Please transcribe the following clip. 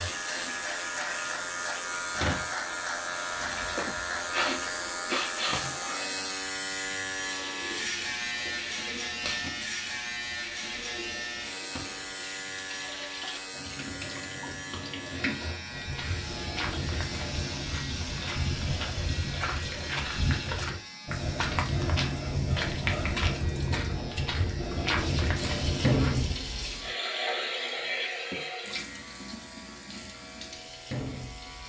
(no speech)